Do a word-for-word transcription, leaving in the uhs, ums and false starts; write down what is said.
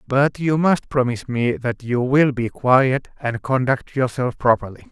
But you must promise me that you will be quiet and conduct yourself properly.